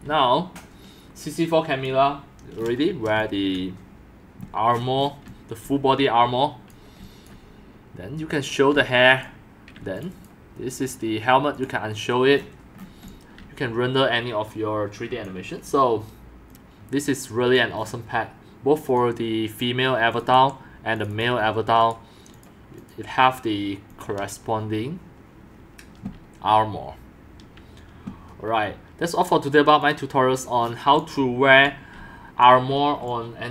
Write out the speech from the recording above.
Now, CC4 Camilla already wear the armor, the full body armor. Then you can show the hair. Then this is the helmet, you can unshow it. You can render any of your 3D animation. So this is really an awesome pack, both for the female avatar and the male avatar. It have the corresponding armor. Alright, that's all for today about my tutorials on how to wear armor on